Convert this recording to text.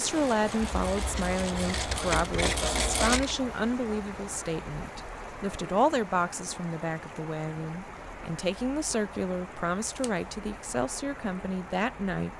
Mr. Aladdin followed smilingly to corroborate this astonishing, unbelievable statement, lifted all their boxes from the back of the wagon, and taking the circular, promised to write to the Excelsior Company that night